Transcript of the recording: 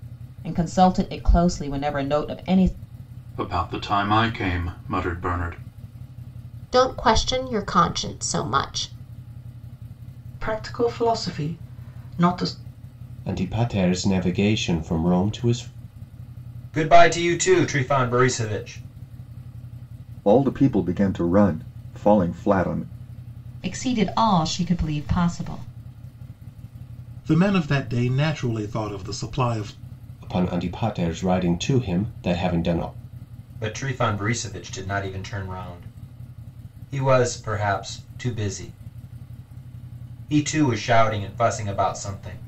and consulted it closely whenever a note of any... About the time I came, muttered Bernard. Don't question your conscience so much. Practical philosophy, not the... Antipater's navigation from Rome to his... Goodbye to you too, Trifon Borisovich. All the people began to run, falling flat on... Exceeded all she could believe possible. The men of that day naturally thought of the supply of... Upon Antipater's writing to him that having done all... But Trifon Borisovich did not even turn round. He was, perhaps, too busy. He too was shouting and fussing about something.